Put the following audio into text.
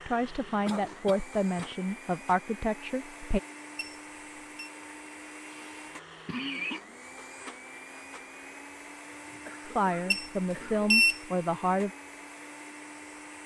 tries to find that fourth dimension of architecture, fire from the film or the heart of